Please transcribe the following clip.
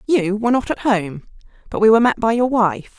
You were not at home, but we were met by your wife.